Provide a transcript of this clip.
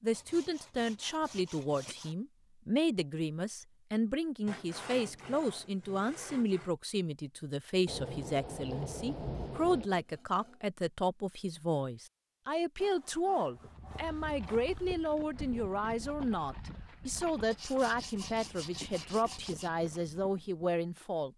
The student turned sharply towards him, made a grimace, and bringing his face close into unseemly proximity to the face of His Excellency, crowed like a cock at the top of his voice. "I appeal to all. Am I greatly lowered in your eyes or not?" He saw that poor Akim Petrovich had dropped his eyes as though he were in fault.